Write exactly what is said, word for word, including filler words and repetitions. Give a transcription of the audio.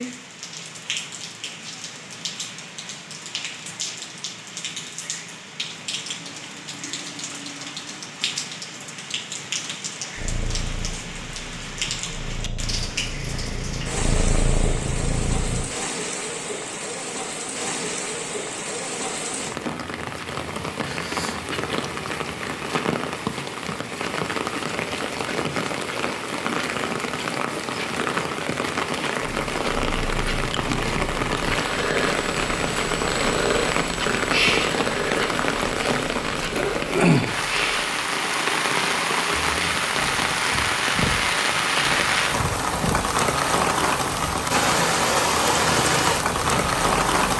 (no speech)